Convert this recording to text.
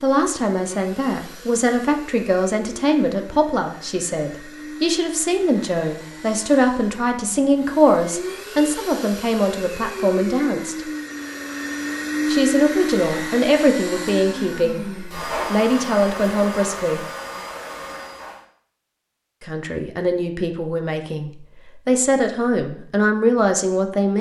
"The last time I sang that was at a factory girls' entertainment at Poplar," she said. "You should have seen them, Joe. They stood up and tried to sing in chorus, and some of them came onto the platform and danced." "She's an original, and everything would be in keeping," Lady Talent went on briskly. "Country and a new people we're making. They said at home, and I'm realising what they meant.